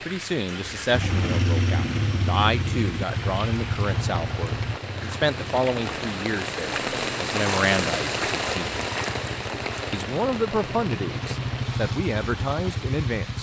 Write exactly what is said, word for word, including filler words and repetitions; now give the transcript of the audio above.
Pretty soon, the secession war broke out, and I, too, got drawn in the current southward, and spent the following three years there, as memorandized to the chief. Is one of the profundities that we advertised in advance.